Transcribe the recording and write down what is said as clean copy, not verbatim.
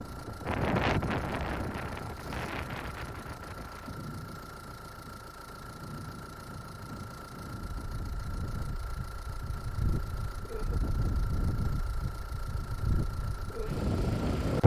(no speech)